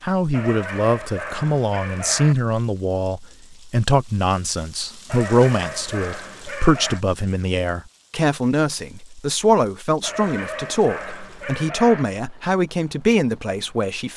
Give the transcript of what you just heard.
How he would have loved to have come along and seen her on the wall and talked nonsense, or romance to her, perched above him in the air. Careful nursing, the swallow felt strong enough to talk, and he told Maya how he came to be in the place where she